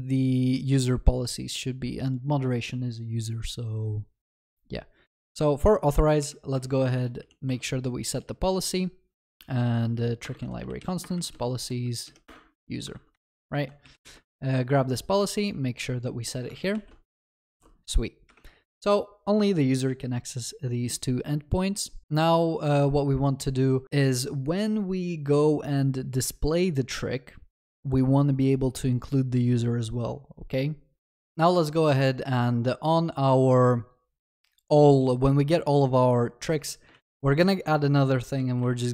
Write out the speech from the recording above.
the user policies should be, and moderation is a user, so yeah. So for authorize, let's go ahead, make sure that we set the policy and tracking library constants, policies, user, right? Grab this policy, make sure that we set it here. Sweet. So only the user can access these two endpoints. Now what we want to do is when we go and display the trick, we want to be able to include the user as well, okay? Now let's go ahead and on our when we get all of our tricks, we're gonna add another thing, and we're just